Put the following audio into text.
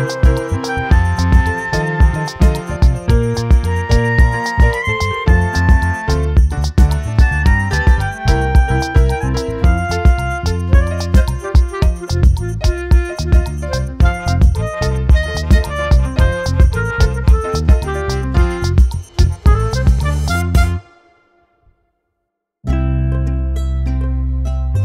(no speech)